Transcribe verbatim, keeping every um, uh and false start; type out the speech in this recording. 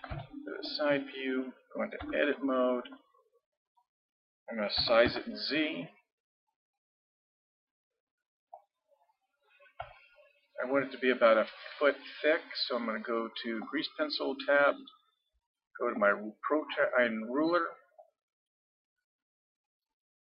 go to side view, go into edit mode. I'm going to size it in Z. I want it to be about a foot thick, so I'm going to go to Grease Pencil tab, go to my protractor and ruler,